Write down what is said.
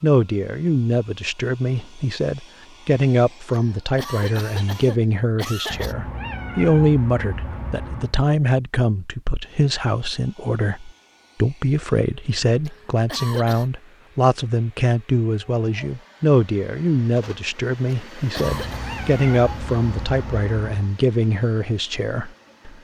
"No, dear, you never disturb me," he said, getting up from the typewriter and giving her his chair. He only muttered that the time had come to put his house in order. "Don't be afraid," he said, glancing round. "Lots of them can't do as well as you." "No, dear, you never disturb me," he said, getting up from the typewriter and giving her his chair.